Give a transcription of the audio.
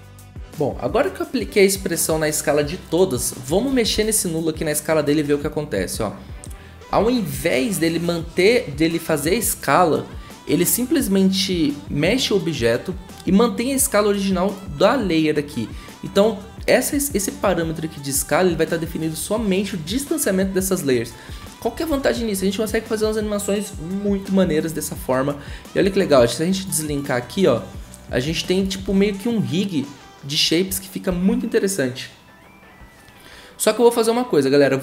Bom, agora que eu apliquei a expressão na escala de todas, vamos mexer nesse nulo aqui na escala dele e ver o que acontece, ó. Ao invés dele fazer a escala, ele simplesmente mexe o objeto e mantém a escala original da layer aqui. Então, esse parâmetro aqui de escala ele vai estar definindo somente o distanciamento dessas layers. Qual que é a vantagem nisso? A gente consegue fazer umas animações muito maneiras dessa forma. E olha que legal, se a gente deslinkar aqui, ó, a gente tem tipo meio que um rig de shapes que fica muito interessante. Só que eu vou fazer uma coisa, galera.